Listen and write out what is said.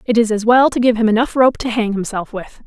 It is as well to give him enough rope to hang himself with.